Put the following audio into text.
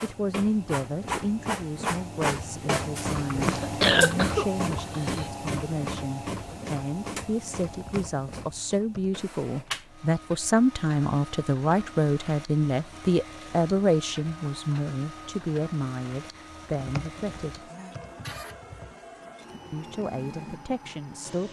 It was an endeavour to introduce more grace into its lines and more change into its combination, and the aesthetic results are so beautiful that for some time after the right road had been left, the aberration was more to be admired than regretted. Mutual aid and protection still